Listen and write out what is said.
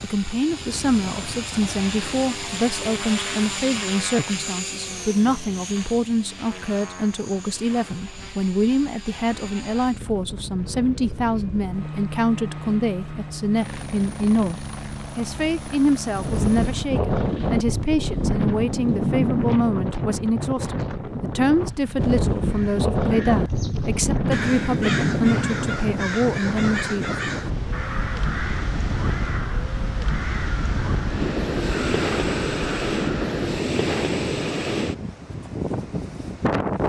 The campaign of the summer of 1674 thus opened under favouring circumstances, but nothing of importance occurred until August 11, when William, at the head of an allied force of some 70,000 men, encountered Condé at Seneffe in Hainault. His faith in himself was never shaken, and his patience in awaiting the favourable moment was inexhaustible. The terms differed little from those of Breda, except that the Republic undertook to pay a war indemnity of